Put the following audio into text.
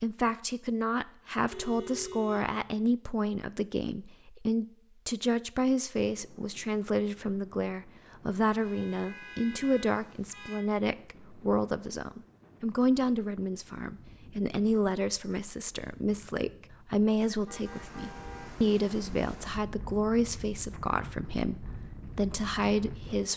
In fact, he could not have told the score at any point of the game, and to judge by his face, was translated from the glare of that arena into a dark and splenetic world of his own. "I'm going down to Redmond's farm, and any letters for my sister, Miss Lake, I may as well take with me." Need of his veil to hide the glorious face of God from him than to hide his